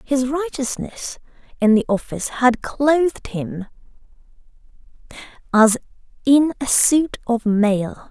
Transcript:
His righteousness in the office had clothed him as in a suit of mail.